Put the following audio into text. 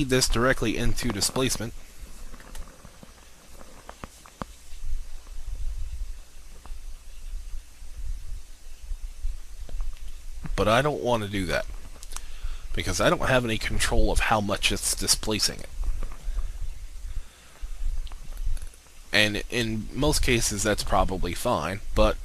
this directly into displacement. But I don't want to do that, because I don't have any control of how much it's displacing it. And in most cases that's probably fine, but